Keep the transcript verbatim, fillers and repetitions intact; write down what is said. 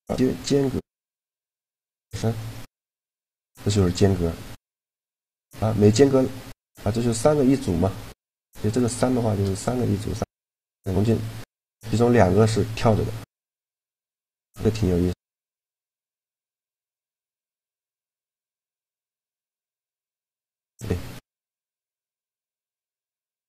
间间隔三，这就是间隔啊，每间隔啊，这就是三个一组嘛，所以这个三的话就是三个一组三中间，其中两个是跳着的，这个挺有意思。对。